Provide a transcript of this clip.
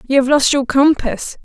You've lost your compass.